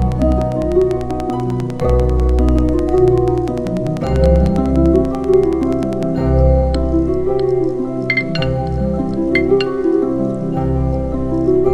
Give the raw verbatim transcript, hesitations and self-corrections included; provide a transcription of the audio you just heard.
(no speech)